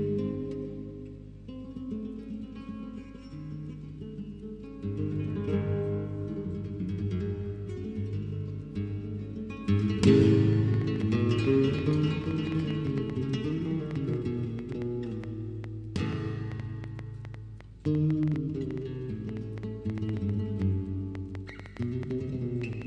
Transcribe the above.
(no speech)